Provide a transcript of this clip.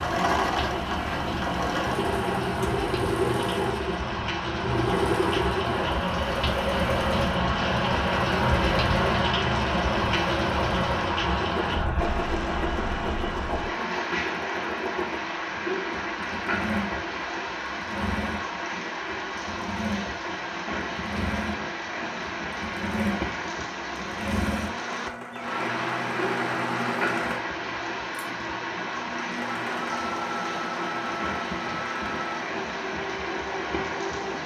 (no speech)